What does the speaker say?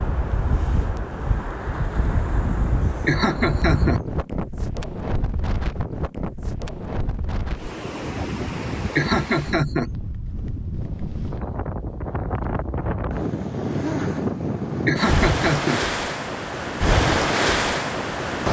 (no speech)